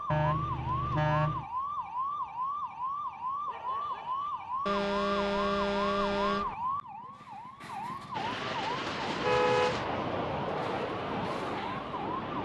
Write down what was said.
(no speech)